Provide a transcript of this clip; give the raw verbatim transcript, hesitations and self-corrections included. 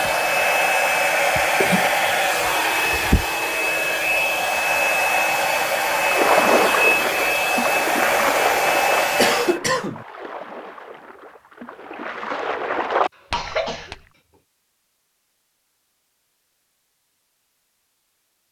(no speech)